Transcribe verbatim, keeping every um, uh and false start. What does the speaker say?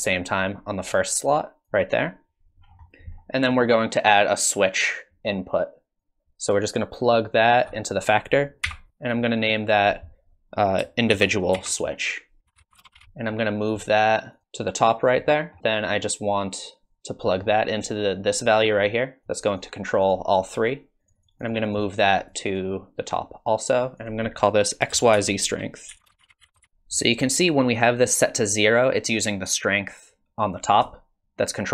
same time on the first slot right there. And then we're going to add a switch input. So we're just going to plug that into the factor, and I'm going to name that uh, individual switch. And I'm going to move that to the top right there. Then I just want to plug that into the, this value right here. That's going to control all three. And I'm going to move that to the top also. And I'm going to call this X Y Z strength. So you can see when we have this set to zero, it's using the strength on the top that's controlled